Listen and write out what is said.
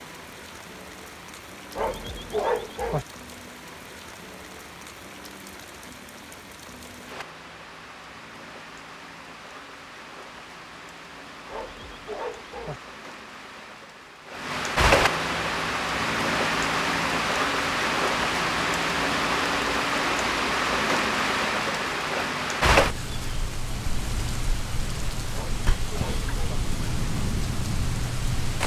(no speech)